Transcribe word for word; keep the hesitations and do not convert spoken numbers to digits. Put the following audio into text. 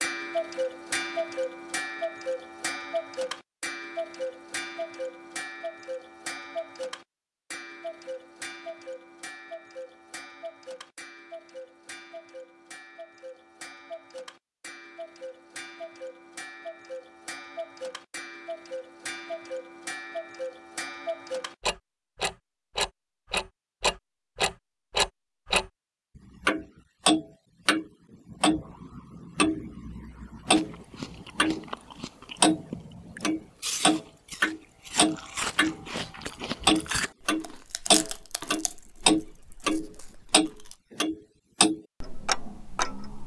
(no speech)